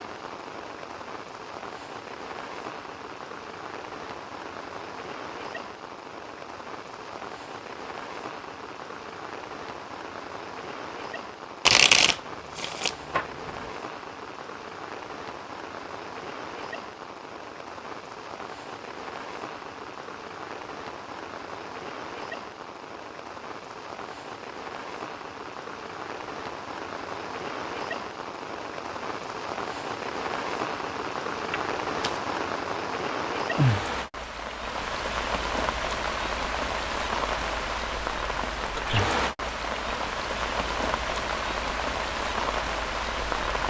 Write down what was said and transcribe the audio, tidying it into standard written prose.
(no speech)